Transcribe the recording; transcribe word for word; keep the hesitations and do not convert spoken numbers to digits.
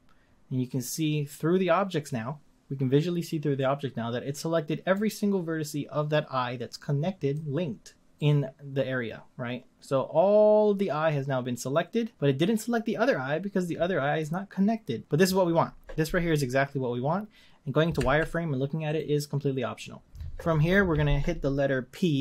And you can see through the objects now, we can visually see through the object now that it selected every single vertex of that eye that's connected, linked in the area, right? So all of the eye has now been selected, but it didn't select the other eye because the other eye is not connected. But this is what we want. This right here is exactly what we want. And going to wireframe and looking at it is completely optional. From here, we're gonna hit the letter P